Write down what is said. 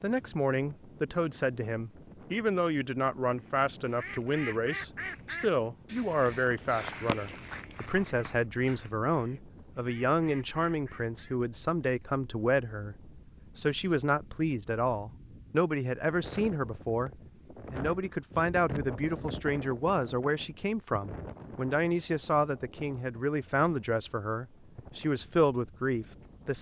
The next morning the toad said to him, "Even though you did not run fast enough to win the race, still you are a very fast runner." The princess had dreams of her own, of a young and charming prince who would some day come to wed her, so she was not pleased at all. Nobody had ever seen her before, and nobody could find out who the beautiful stranger was or where she came from. When Dionysia saw that the king had really found the dress for her, she was filled with grief.